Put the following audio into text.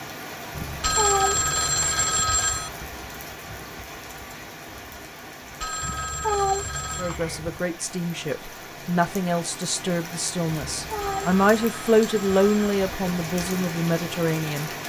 Progress of a great steamship. Nothing else disturbed the stillness. I might have floated lonely upon the bosom of the Mediterranean,